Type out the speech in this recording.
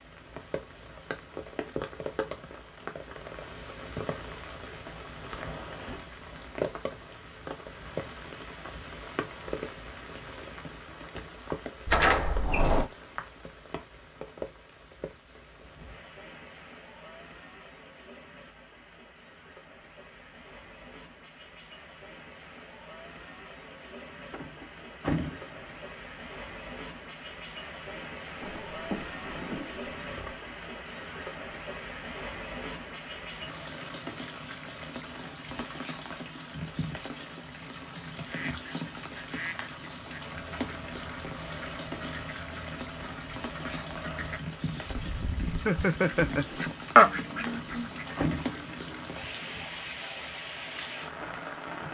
(no speech)